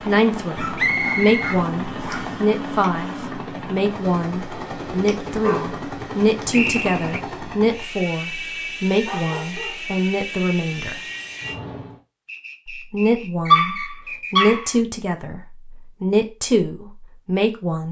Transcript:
Ninth row, make 1, knit 5, make 1, knit 3, knit 2 together, knit 4, make 1, and knit the remainder. Knit 1, knit 2 together, knit 2, make 1,